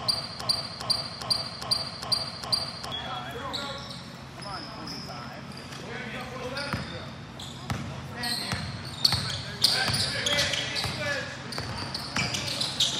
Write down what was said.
(no speech)